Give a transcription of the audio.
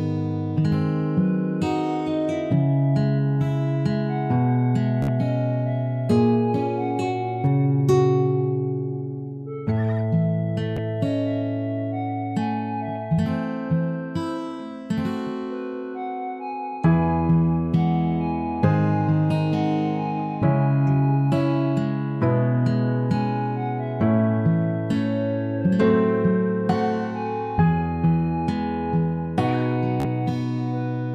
(no speech)